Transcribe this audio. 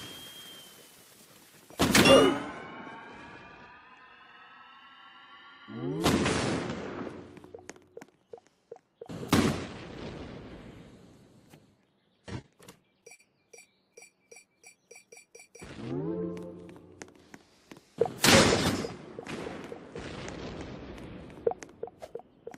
(no speech)